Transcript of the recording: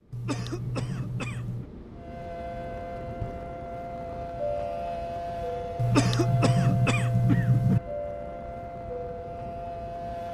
(no speech)